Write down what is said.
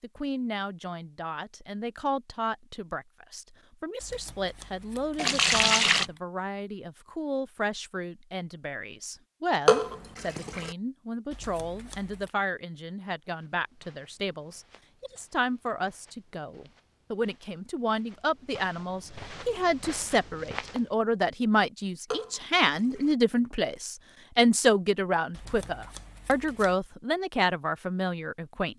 The Queen now joined Dot, and they called Tot to breakfast, for Mr. Split had loaded the cloth with a variety of cool, fresh fruit and berries. "Well," said the Queen, when the patrol and the fire engine had gone back to their stables, "it is time for us to go." But when it came to winding up the animals, he had to separate in order that he might use each hand in a different place, and so get around quicker. Larger growth than the cat of our familiar acquaintance.